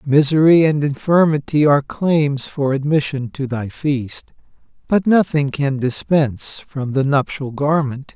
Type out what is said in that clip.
Misery and infirmity are claims for admission to thy feast, but nothing can dispense from the nuptial garment.